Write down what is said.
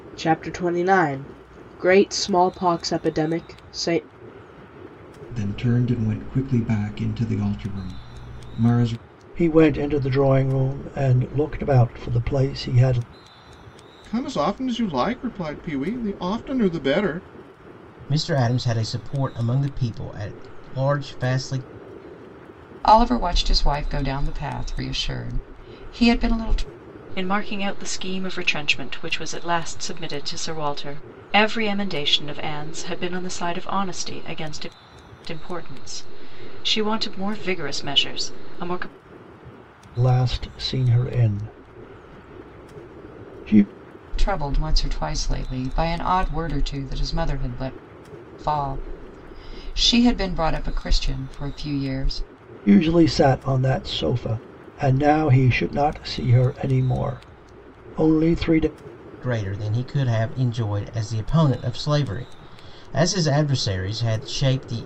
Chapter 29. Great Smallpox Epidemic, then turned and went quickly back into the altar room. He went into the drawing room and looked about for the place he had. Come as often as you like, replied Pee-wee. The oftener the better. Mr. Adams had a support among the people at large, vastly. Oliver watched his wife go down the path, reassured. He had been a little in marking out the scheme of retrenchment which was at last submitted to Sir Walter. Every emendation of Anne's had been on the side of honesty against importance. She wanted more vigorous measures, a more last seen her in. She troubled once or twice lately by an odd word or two that his mother had let fall. She had been brought up a Christian for a few years. Usually sat on that sofa, and now he should not see her any more. Only 3 days greater than he could have enjoyed as the opponent of slavery, as his adversaries had shaped the